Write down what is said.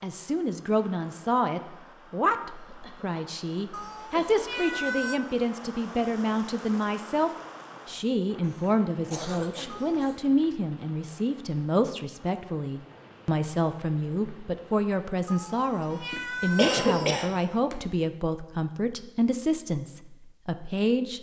As soon as Grognon saw it, "What!" cried she, "has this creature the impudence to be better mounted than myself?" She, informed of his approach, went out to meet him and received him most respectfully. "Myself from you, but for your present sorrow, in which, however, I hope to be of both comfort and assistance. A page